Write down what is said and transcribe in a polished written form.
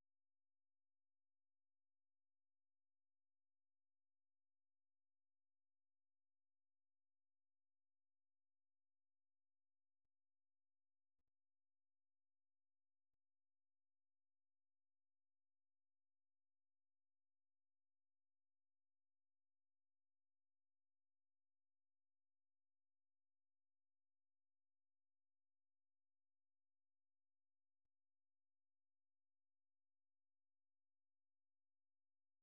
(no speech)